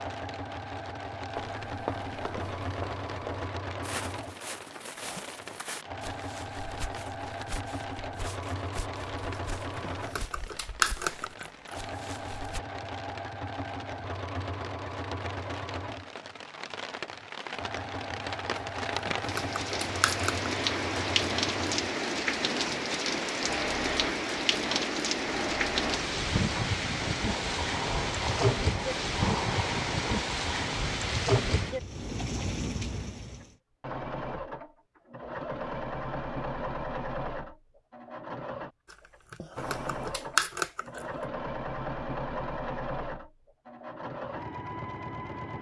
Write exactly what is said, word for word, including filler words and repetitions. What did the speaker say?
(no speech)